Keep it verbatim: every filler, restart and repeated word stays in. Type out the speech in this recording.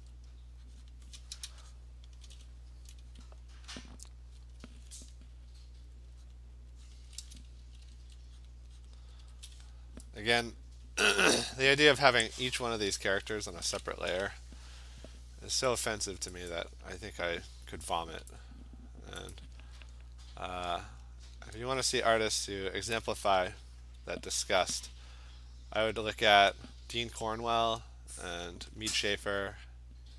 Again, the idea of having each one of these characters on a separate layer is so offensive to me that I think I could vomit. And uh, if you want to see artists who exemplify that disgust, I would look at Dean Cornwell and Mead Schaefer